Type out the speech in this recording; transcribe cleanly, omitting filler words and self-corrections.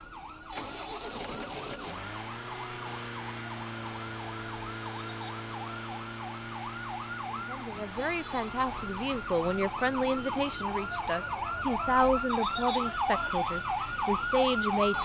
Presenting a very fantastic vehicle when your friendly invitation reached us. 20,000 applauding spectators. The sage may